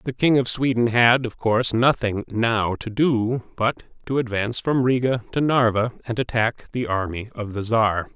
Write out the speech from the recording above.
The King of Sweden had, of course, nothing now to do but to advance from Riga to Narva and attack the army of the Tsar.